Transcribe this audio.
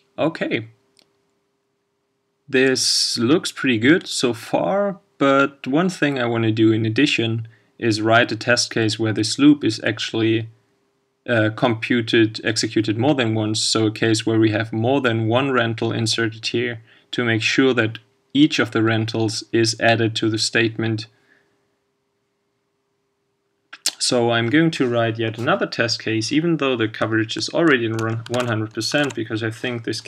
Okay. This looks pretty good so far, but one thing I want to do in addition is write a test case where this loop is actually executed more than once, so a case where we have more than one rental inserted here to make sure that each of the rentals is added to the statement. So I'm going to write yet another test case, even though the coverage is already 100%, because I think this